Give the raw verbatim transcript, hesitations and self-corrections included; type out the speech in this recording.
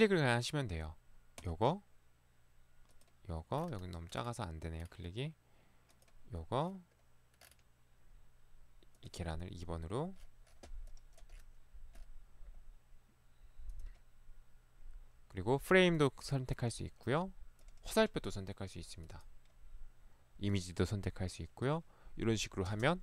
클릭을 하시면 돼요. 요거 요거 여기 너무 작아서 안되네요. 클릭이 요거 이 계란을 이 번으로 그리고 프레임도 선택할 수 있고요. 화살표도 선택할 수 있습니다. 이미지도 선택할 수 있고요. 이런 식으로 하면